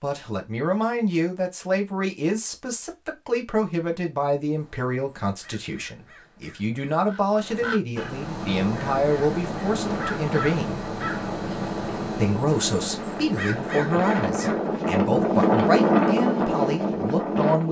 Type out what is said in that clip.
But let me remind you that slavery is specifically prohibited by the Imperial Constitution. If you do not abolish it immediately, the Empire will be forced to intervene. They rose so speedily before her eyes, and both Button-Bright and Polly looked on